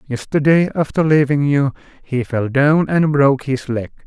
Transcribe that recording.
Yesterday, after leaving you, he fell down and broke his leg.